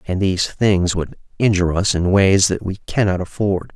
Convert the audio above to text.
and these things would injure us in ways that we cannot afford.